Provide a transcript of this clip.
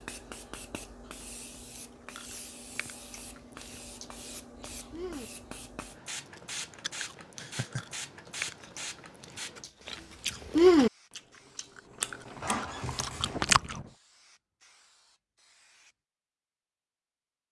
(no speech)